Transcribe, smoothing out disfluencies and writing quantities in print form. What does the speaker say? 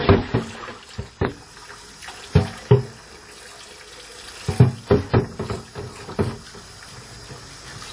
(no speech)